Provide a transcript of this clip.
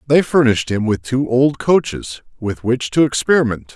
They furnished him with 2 old coaches with which to experiment.